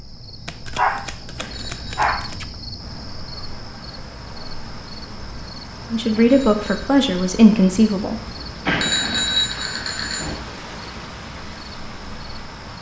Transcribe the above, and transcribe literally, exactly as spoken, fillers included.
One should read a book for pleasure was inconceivable.